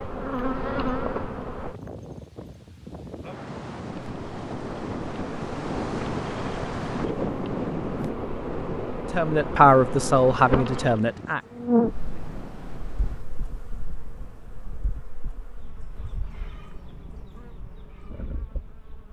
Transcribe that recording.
Determinate power of the soul having a determinate act.